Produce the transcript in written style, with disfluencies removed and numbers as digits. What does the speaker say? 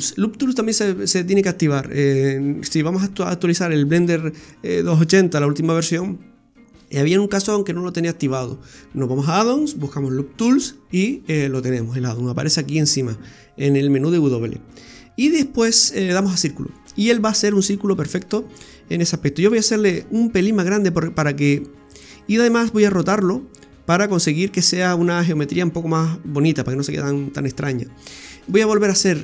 Loop Tools también se tiene que activar. Si vamos a actualizar el Blender 280, la última versión, había un caso aunque no lo tenía activado. Nos vamos a Add-ons, buscamos Loop Tools y lo tenemos, el add-on aparece aquí encima, en el menú de W. Y después le damos a círculo. Y él va a hacer un círculo perfecto en ese aspecto. Yo voy a hacerle un pelín más grande para que... Y además voy a rotarlo para conseguir que sea una geometría un poco más bonita, para que no se quede tan extraña. Voy a volver a hacer